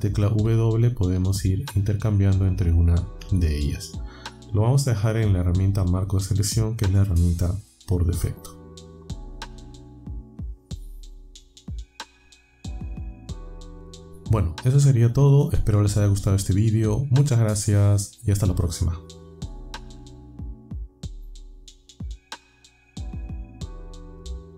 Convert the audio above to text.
tecla W podemos ir intercambiando entre una de ellas. Lo vamos a dejar en la herramienta marco de selección, que es la herramienta por defecto. Bueno, eso sería todo. Espero les haya gustado este vídeo. Muchas gracias y hasta la próxima.